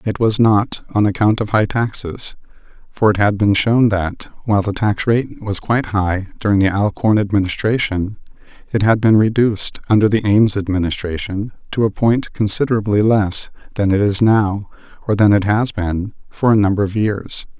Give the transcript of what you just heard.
It was not on account of high taxes, for it had been shown that, while the tax rate was quite high during the Alcorn administration, it had been reduced under the Ames administration to a point considerably less than it is now, or than it has been, for a number of years.